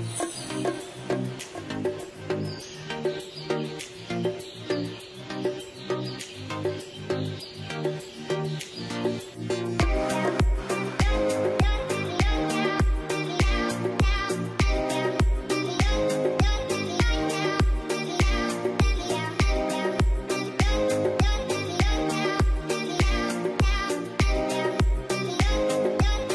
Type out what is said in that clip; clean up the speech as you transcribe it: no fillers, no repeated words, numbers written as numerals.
(no speech)